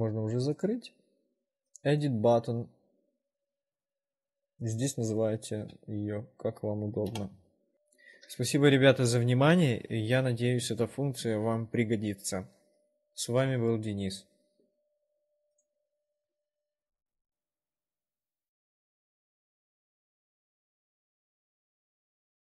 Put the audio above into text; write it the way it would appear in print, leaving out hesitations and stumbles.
Можно уже закрыть. Edit button. Здесь называйте ее как вам удобно. Спасибо, ребята, за внимание. Я надеюсь, эта функция вам пригодится. С вами был Денис.